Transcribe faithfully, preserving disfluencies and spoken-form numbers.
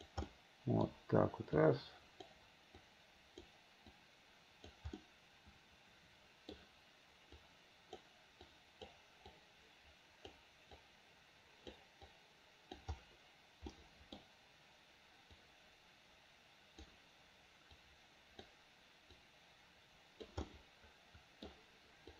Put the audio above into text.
Вот так вот раз.